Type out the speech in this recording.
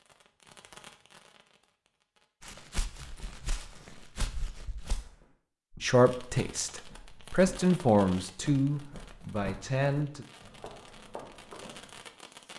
Sharp taste. Preston Forms 2 by 10